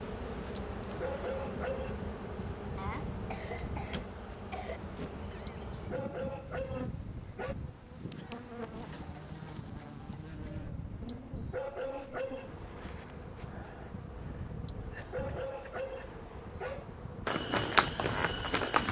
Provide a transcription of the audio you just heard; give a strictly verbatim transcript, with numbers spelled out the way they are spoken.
(no speech)